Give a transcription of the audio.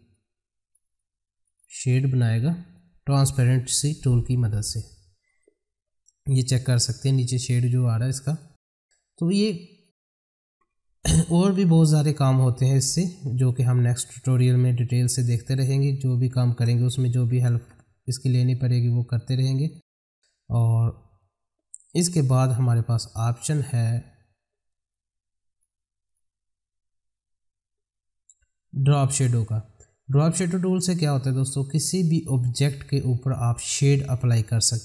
Shade बनाएगा transparency tool की मदद से। ये चेक कर सकते हैं नीचे शेड जो आ रहा है इसका। तो ये और भी बहुत सारे काम होते हैं इससे, जो कि हम नेक्स्ट ट्यूटोरियल में डिटेल से देखते रहेंगे। जो भी काम करेंगे उसमें जो भी हेल्प इसकी लेनी पड़ेगी वो करते रहेंगे। और इसके बाद हमारे पास ऑप्शन है ड्रॉप शेडो का। ड्रॉप शेडो टूल से क्या होता है दोस्तों, किसी भी ऑब्जेक्ट के ऊपर आप शेड अप्लाई कर सकते